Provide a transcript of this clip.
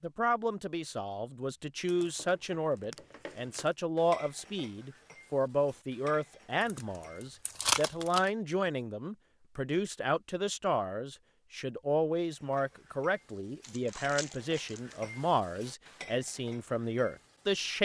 The problem to be solved was to choose such an orbit and such a law of speed for both the Earth and Mars that a line joining them, produced out to the stars, should always mark correctly the apparent position of Mars as seen from the Earth. The